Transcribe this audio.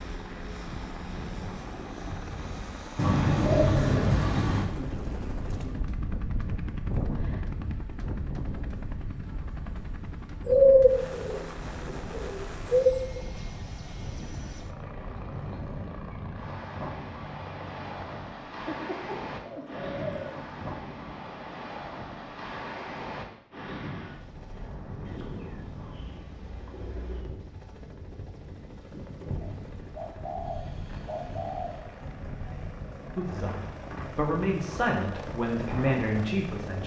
but remained silent when the commander-in-chief was mentioned.